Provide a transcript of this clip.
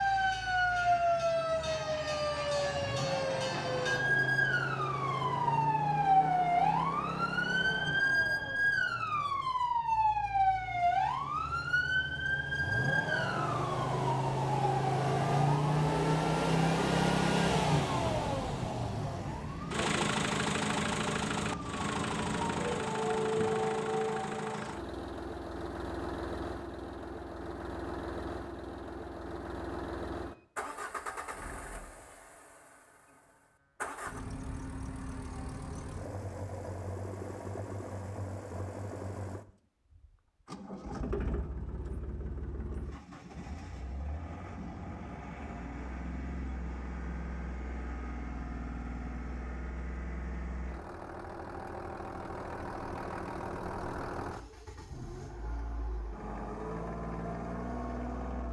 (no speech)